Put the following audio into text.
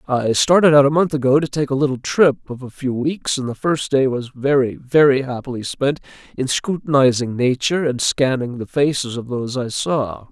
I started out a month ago to take a little trip of a few weeks, and the first day was very, very happily spent in scrutinizing nature and scanning the faces of those I saw.